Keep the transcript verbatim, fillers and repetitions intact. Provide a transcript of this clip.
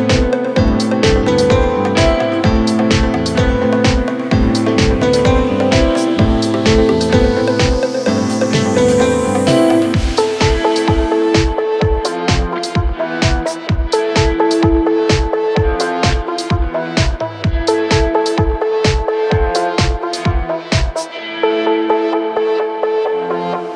(no speech)